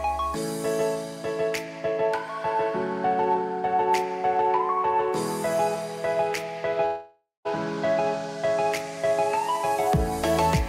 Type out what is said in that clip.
(no speech)